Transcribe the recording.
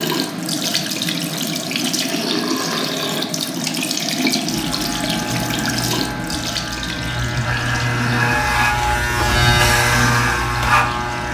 (no speech)